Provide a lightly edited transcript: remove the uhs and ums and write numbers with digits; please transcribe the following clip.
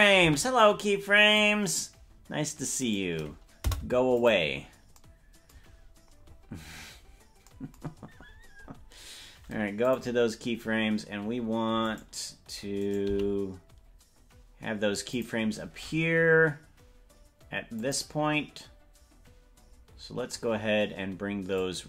Keyframes! Hello, Keyframes! Nice to see you. Go away. Alright, go up to those keyframes, and we want to have those keyframes appear at this point. So let's go ahead and bring those